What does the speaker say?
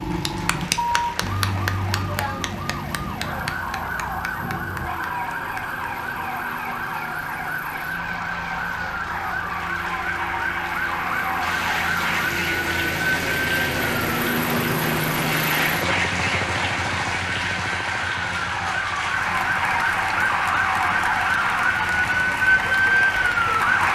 (no speech)